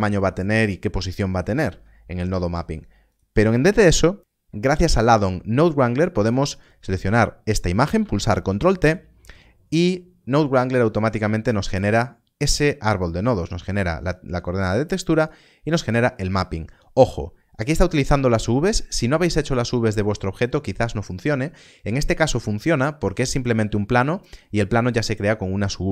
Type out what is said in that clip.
tamaño va a tener y qué posición va a tener en el nodo mapping. Pero en vez de eso, gracias al add-on Node Wrangler podemos seleccionar esta imagen, pulsar Control T y Node Wrangler automáticamente nos genera ese árbol de nodos, nos genera la coordenada de textura y nos genera el mapping. Ojo, aquí está utilizando las UVs. Si no habéis hecho las UVs de vuestro objeto, quizás no funcione. En este caso funciona porque es simplemente un plano y el plano ya se crea con unas UVs.